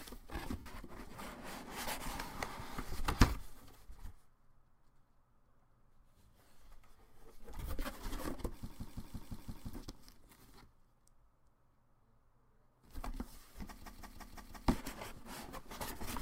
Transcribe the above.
(no speech)